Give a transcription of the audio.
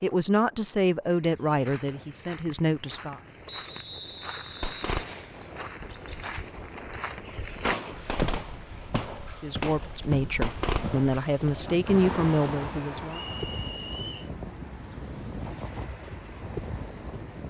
It was not to save Odette Rider that he sent his note to Scott. His warped nature, and that I have mistaken you for Milburn, who was one.